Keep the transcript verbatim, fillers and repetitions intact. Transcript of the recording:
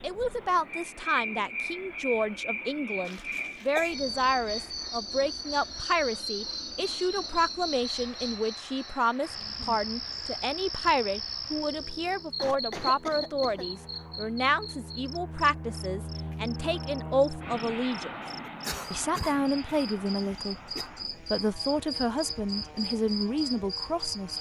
It was about this time that King George of England, very desirous of breaking up piracy, issued a proclamation in which he promised pardon to any pirate who would appear before the proper authorities, renounce his evil practices, and take an oath of allegiance. She sat down and played with him a little, but the thought of her husband and his unreasonable crossness